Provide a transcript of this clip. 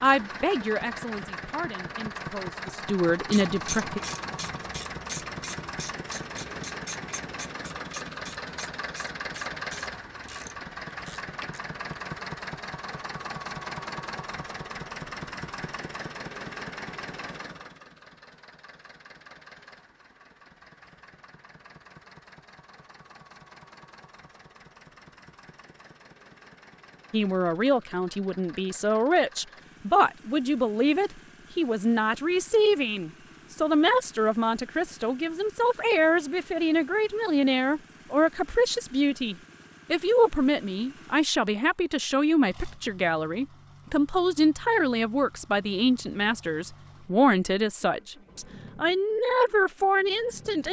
"I beg your Excellency's pardon," interposed the steward in a decrepit "He were a real count he wouldn't be so rich. But, would you believe it, he was not receiving! So the master of Monte Cristo gives himself airs befitting a great millionaire or a capricious beauty. If you will permit me, I shall be happy to show you my picture gallery, composed entirely of works by the ancient masters, warranted as such." "I never for an instant